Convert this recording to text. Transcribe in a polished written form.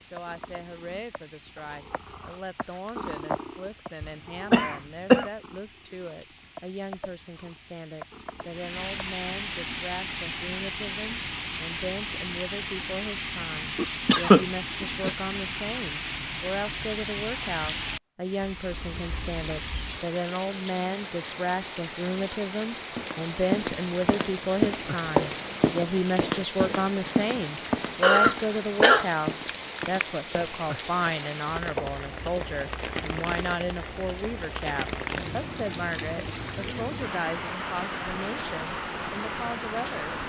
So I say hooray for the strike, and let Thornton and Slickson and Hammer and their set look to it. A young person can stand it, but an old man depressed with rheumatism and bent and withered before his time. Yet he must just work on the same, or else go to the workhouse. A young person can stand it, but an old man depressed with rheumatism and bent and withered before his time. Yet he must just work on the same, or else go to the workhouse. That's what folk call fine and honorable in a soldier, and why not in a poor weaver chap? But, said Margaret, a soldier dies in the cause of the nation, in the cause of others.